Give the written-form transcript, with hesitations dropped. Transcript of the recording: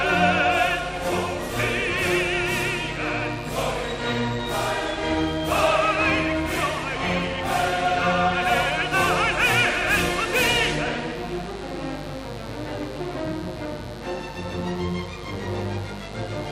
(no speech)